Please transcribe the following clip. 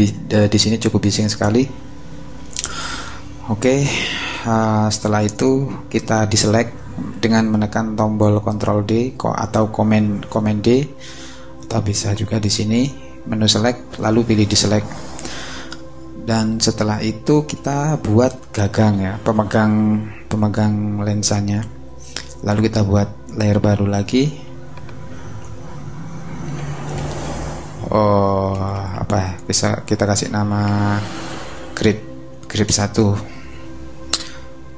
di sini cukup bising sekali. Oke, setelah itu kita diselect dengan menekan tombol Ctrl D atau Command D, atau bisa juga di sini menu select lalu pilih deselect. Dan setelah itu kita buat gagang ya, pemegang lensanya. Lalu kita buat layer baru lagi. Kita kasih nama grip 1.